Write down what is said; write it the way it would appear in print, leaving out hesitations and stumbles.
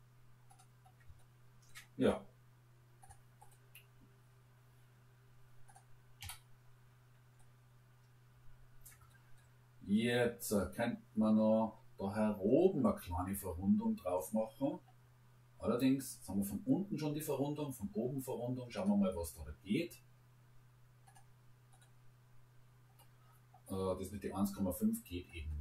Ja. Jetzt könnte man noch da hier oben eine kleine Verrundung drauf machen. Allerdings haben wir von unten schon die Verrundung, von oben Verrundung. Schauen wir mal, was da geht. Das mit den 1,5 geht eben